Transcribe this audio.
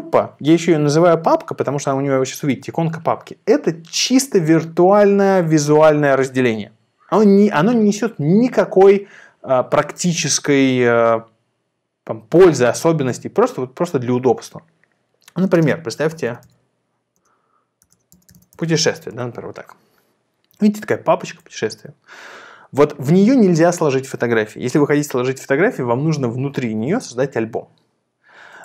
Группа, я еще ее называю папка, потому что у нее, вы сейчас увидите, иконка папки. Это чисто виртуальное визуальное разделение. Оно не несет никакой практической пользы, особенностей, просто для удобства. Например, представьте путешествие, да, например, вот так. Видите, такая папочка путешествия. Вот в нее нельзя сложить фотографии. Если вы хотите сложить фотографии, вам нужно внутри нее создать альбом.